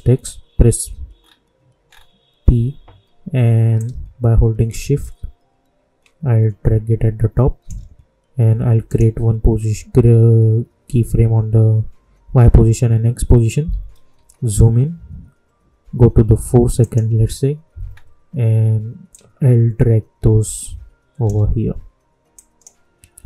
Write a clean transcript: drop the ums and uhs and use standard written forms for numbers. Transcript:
text, press P, and by holding shift I'll drag it at the top, and I'll create one position keyframe on the Y position and X position. Zoom in, go to the 4 second, let's say, and I'll drag those over here.